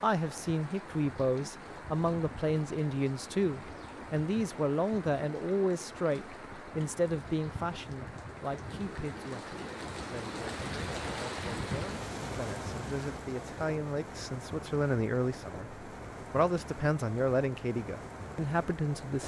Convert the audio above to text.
I have seen hickory bows among the Plains Indians too, and these were longer and always straight, instead of being fashioned like Cupid's weapon. Visit the Italian lakes in Switzerland in the early summer. But all this depends on your letting Katie go. Inhabitants of this